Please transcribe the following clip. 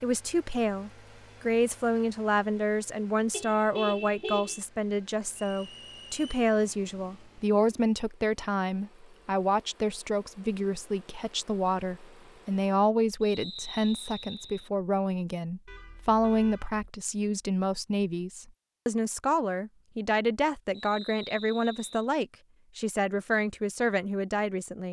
It was too pale, grays flowing into lavenders, and one star or a white gull suspended just so, too pale as usual. The oarsmen took their time. I watched their strokes vigorously catch the water, and they always waited 10 seconds before rowing again, following the practice used in most navies. "He was no scholar. He died a death that God grant every one of us the like," she said, referring to a servant who had died recently.